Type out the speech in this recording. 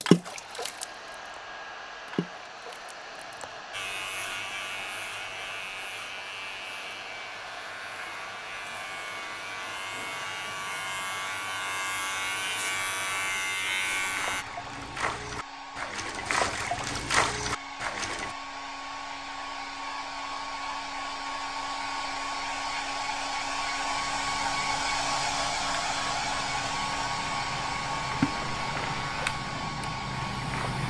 (no speech)